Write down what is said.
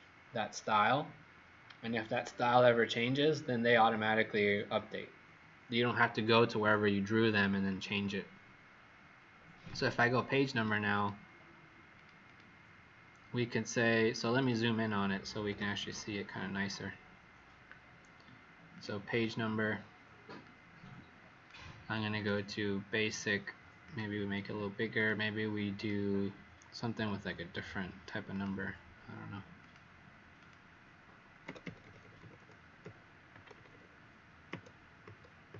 that style, and if that style ever changes, then they automatically update. You don't have to go to wherever you drew them and then change it. So if I go page number now, we can say, so let me zoom in on it so we can actually see it kind of nicer. So page number, I'm going to go to basic, maybe we make it a little bigger, maybe we do something with like a different type of number, I don't know.